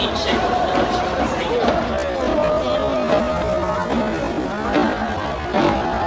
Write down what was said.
(no speech)